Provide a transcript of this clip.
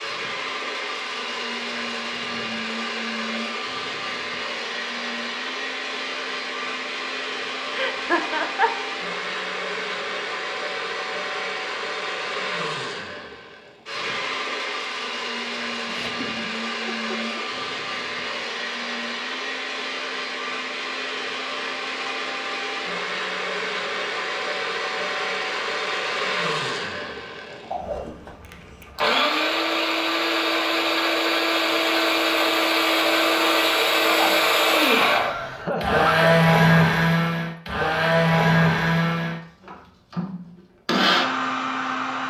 (no speech)